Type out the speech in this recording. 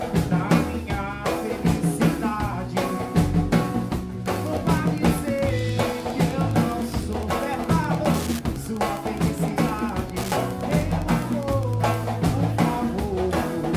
(no speech)